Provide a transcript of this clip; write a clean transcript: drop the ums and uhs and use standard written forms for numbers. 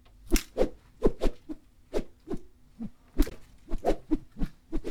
(no speech)